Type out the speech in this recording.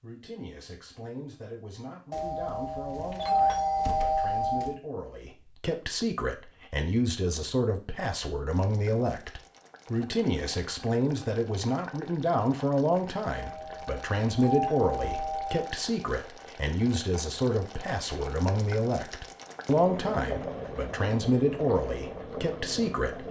Rutinius explains that it was not written down for a long time, but transmitted orally, kept secret, and used as a sort of password among the elect. Rutinius explains that it was not written down for a long time, but transmitted orally, kept secret, and used as a sort of password among the elect. Long time, but transmitted orally, kept secret,